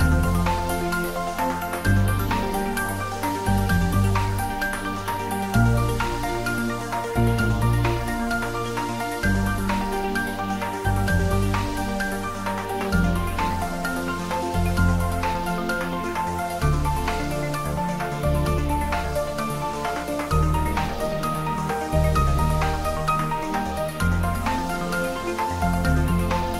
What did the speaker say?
(no speech)